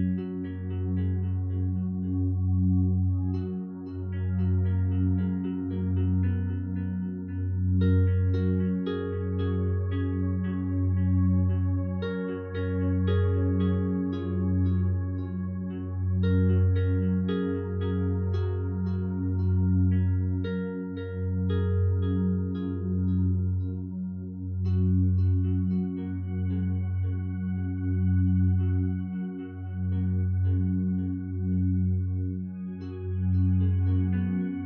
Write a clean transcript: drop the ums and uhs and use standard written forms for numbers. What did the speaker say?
(no speech)